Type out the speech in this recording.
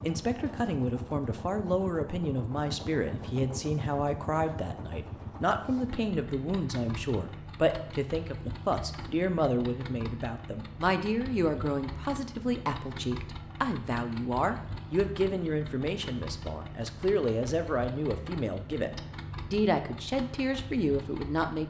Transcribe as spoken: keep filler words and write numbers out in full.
Inspector Cutting would have formed a far lower opinion of my spirit if he had seen how I cried that night. Not from the pain of the wounds, I am sure, but to think of the fuss dear mother would have made about them. My dear, you are growing positively apple-cheeked. I vow you are. You have given your information, Miss Vaughn, as clearly as ever I knew a female give it. Indeed, I could shed tears for you if it would not make